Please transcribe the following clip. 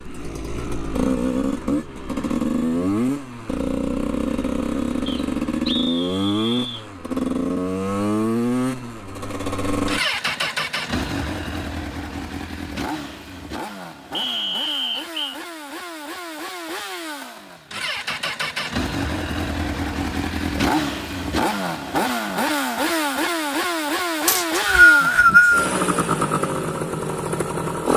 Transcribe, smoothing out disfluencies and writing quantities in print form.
(no speech)